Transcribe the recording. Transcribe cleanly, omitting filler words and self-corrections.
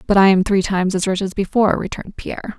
But I am 3 times as rich as before, returned Pierre.